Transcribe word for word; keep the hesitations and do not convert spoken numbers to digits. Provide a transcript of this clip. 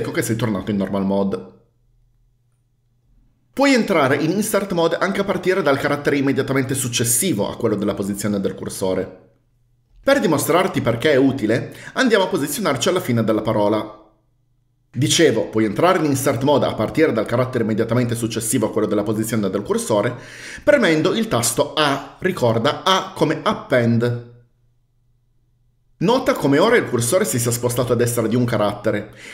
Ecco che sei tornato in normal mode. Puoi entrare in Insert Mode anche a partire dal carattere immediatamente successivo a quello della posizione del cursore. Per dimostrarti perché è utile, andiamo a posizionarci alla fine della parola. Dicevo, puoi entrare in Insert Mode a partire dal carattere immediatamente successivo a quello della posizione del cursore, premendo il tasto A, ricorda A come Append. Nota come ora il cursore si sia spostato a destra di un carattere.